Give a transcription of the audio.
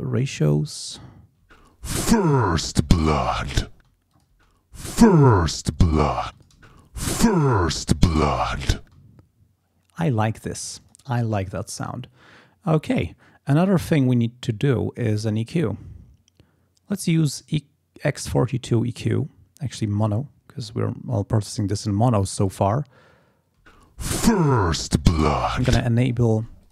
Ratios. First blood. First blood. First blood. I like this. I like that sound. Okay, another thing we need to do is an EQ. Let's use X42 EQ, actually mono, because we're all processing this in mono so far. First blood. I'm going to enable